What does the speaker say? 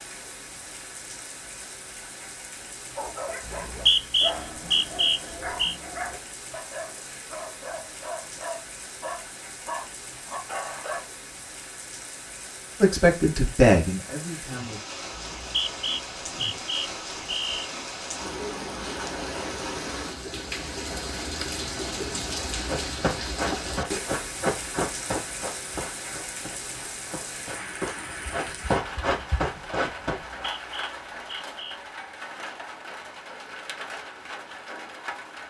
Expected to beg in every town.